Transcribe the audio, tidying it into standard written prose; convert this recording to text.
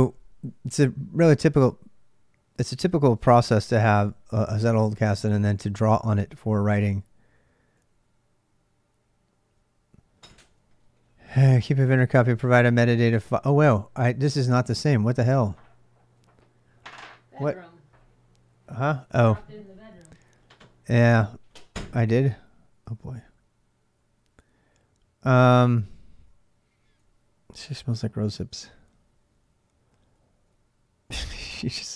It's a typical process to have a Zettelholdt casted and then to draw on it for writing. Keep a vendor copy, provide a metadata file. Oh, well, this is not the same. What the hell? Bedroom. What? Huh? Oh. In the bedroom. Yeah, I did. Oh, boy. She smells like rose hips. She just